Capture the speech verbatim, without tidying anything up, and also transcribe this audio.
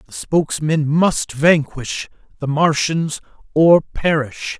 The spokesman must vanquish the Martians or perish.